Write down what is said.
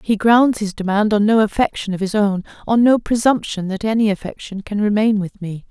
He grounds his demand on no affection of his own, on no presumption that any affection can remain with me.